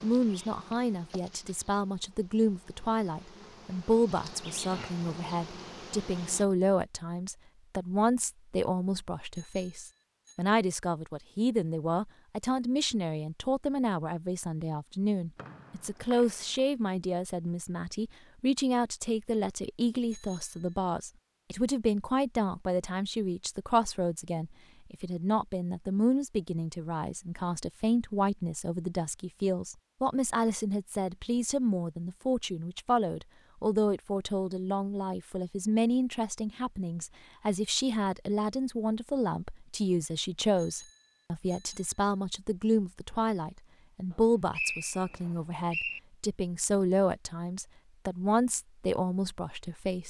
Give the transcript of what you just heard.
The moon was not high enough yet to dispel much of the gloom of the twilight, and bull-bats were circling overhead, dipping so low at times that once they almost brushed her face. When I discovered what heathen they were, I turned missionary and taught them an hour every Sunday afternoon. "It's a close shave, my dear," said Miss Mattie, reaching out to take the letter eagerly thrust to the bars. It would have been quite dark by the time she reached the crossroads again, if it had not been that the moon was beginning to rise and cast a faint whiteness over the dusky fields. What Miss Allison had said pleased her more than the fortune which followed, although it foretold a long life full of as many interesting happenings as if she had Aladdin's wonderful lamp to use as she chose. Enough yet to dispel much of the gloom of the twilight, and bull-bats were circling overhead, dipping so low at times that once they almost brushed her face.